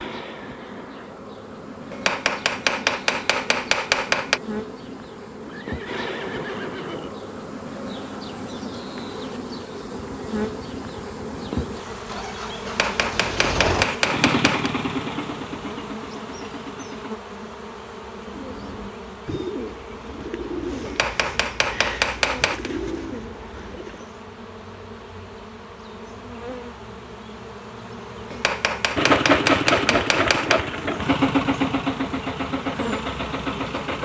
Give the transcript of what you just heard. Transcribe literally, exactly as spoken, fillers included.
Mhm. Mhm. Mhm.